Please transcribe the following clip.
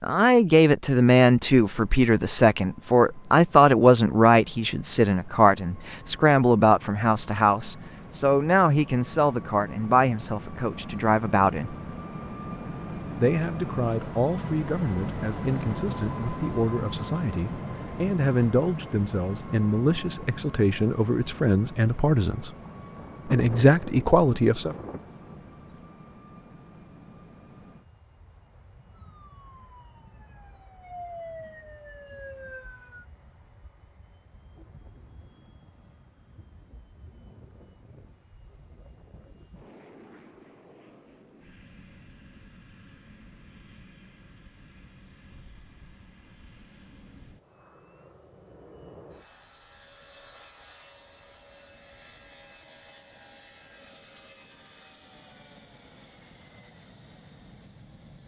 I gave it to the man, too, for Peter II, for I thought it wasn't right he should sit in a cart and scramble about from house to house, so now he can sell the cart and buy himself a coach to drive about in." They have decried all free government as inconsistent with the order of society, and have indulged themselves in malicious exultation over its friends and partisans. An exact equality of suffrage.